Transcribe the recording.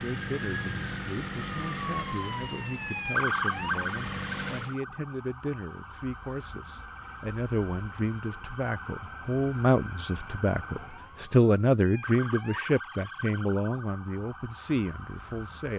great dinners in his sleep, was most happy whenever he could tell us in the morning that he attended a dinner of 3 courses. Another one dreamed of tobacco, whole mountains of tobacco. Still another dreamed of a ship that came along on the open sea under full sail.